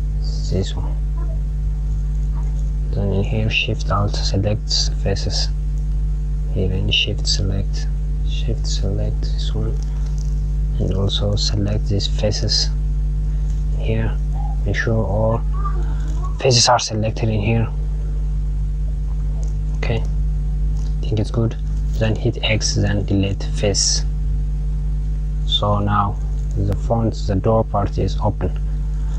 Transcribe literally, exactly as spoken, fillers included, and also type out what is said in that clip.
this one. Then in here, Shift Alt select faces. Even Shift select, Shift select this one, and also select these faces here. Make sure all faces are selected in here. Okay, I think it's good. Then hit X, then delete face. So now the font, the door part is open.